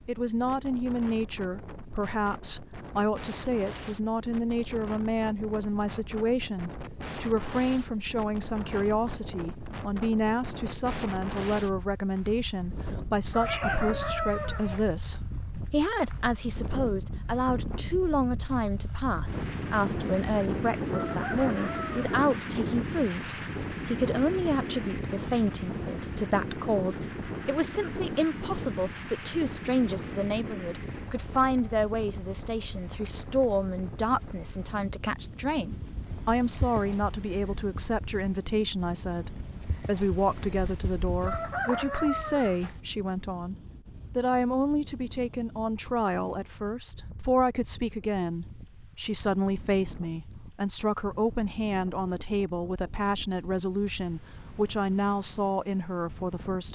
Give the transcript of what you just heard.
It was not in human nature, perhaps, I ought to say it, was not in the nature of a man who was in my situation, to refrain from showing some curiosity on being asked to supplement a letter of recommendation by such a postscript as this. He had, as he supposed, allowed too long a time to pass after an early breakfast that morning without taking food. He could only attribute the fainting fit to that cause. It was simply impossible that two strangers to the neighbourhood could find their way to the station through storm and darkness in time to catch the train. I am sorry not to be able to accept your invitation, I said, as we walked together to the door. Would you please say, she went on, that I am only to be taken on trial at first? Before I could speak again, she suddenly faced me and struck her open hand on the table with a passionate resolution which I now saw in her for the first